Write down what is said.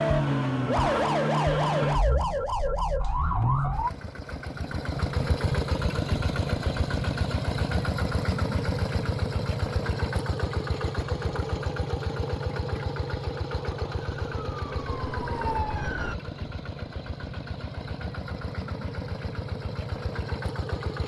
(no speech)